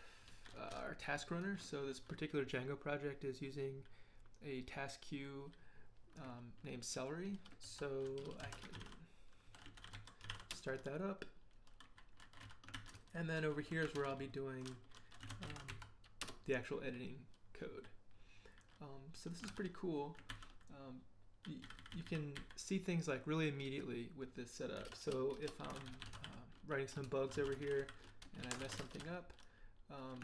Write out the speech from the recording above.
our task runner. So this particular Django project is using a task queue named Celery. So I can start that up. And then over here is where I'll be doing the actual editing code. So this is pretty cool. You can see things like really immediately with this setup. So if I'm writing some bugs over here and I mess something up,